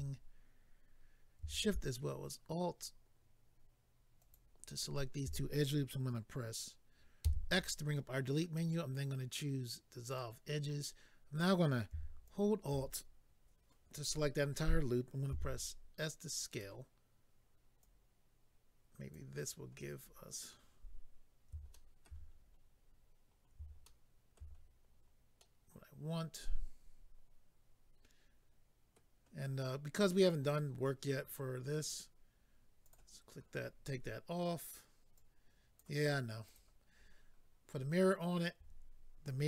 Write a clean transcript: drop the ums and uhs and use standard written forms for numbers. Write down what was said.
Shift as well as Alt to select these two edge loops. I'm going to press X to bring up our delete menu. I'm then going to choose dissolve edges. I'm now going to hold Alt to select that entire loop. I'm going to press S to scale. Maybe this will give us what I want. And because we haven't done work yet for this, let's click that, take that off. Yeah, I know. Put a mirror on it. The mirror